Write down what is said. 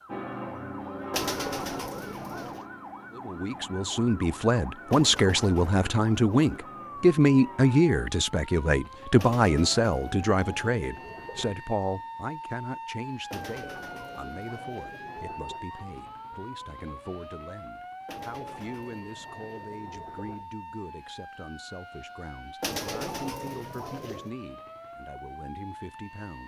Little weeks will soon be fled. One scarcely will have time to wink. Give me a year to speculate, to buy and sell, to drive a trade. Said Paul, I cannot change the date. On May the 4th, it must be paid. At least I can afford to lend. How few in this cold age of greed do good except on selfish grounds. I can feel for Peter's need, and I will lend him £50.